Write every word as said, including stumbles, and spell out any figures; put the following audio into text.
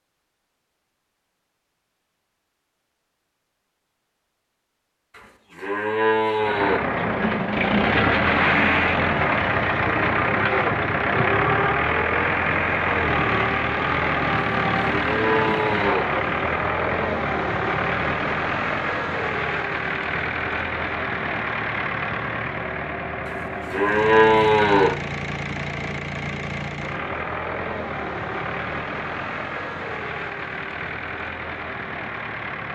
(no speech)